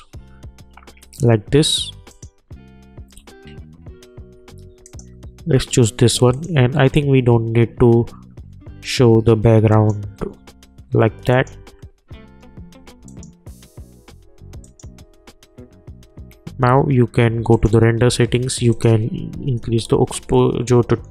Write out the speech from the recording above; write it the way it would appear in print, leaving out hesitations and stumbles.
like this. Let's choose this one, and I think we don't need to show the background like that. Now you can go to the render settings. You can increase the exposure to